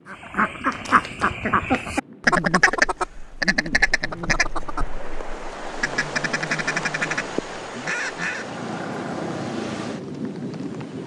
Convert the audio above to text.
(no speech)